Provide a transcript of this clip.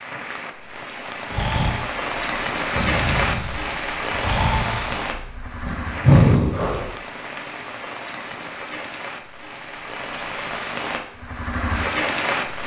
(no speech)